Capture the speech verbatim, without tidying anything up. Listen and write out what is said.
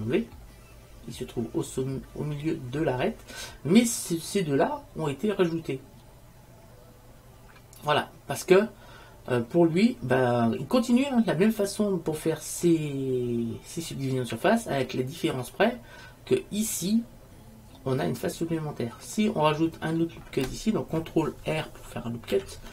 V, qui se trouve au, au milieu de l'arête, mais ces deux-là ont été rajoutés. Voilà, parce que euh, pour lui, bah, il continue hein, de la même façon pour faire ses, ses subdivisions de surface, avec la différence près que ici, on a une phase supplémentaire. Si on rajoute un loop cut ici, donc contrôle R pour faire un loop cut,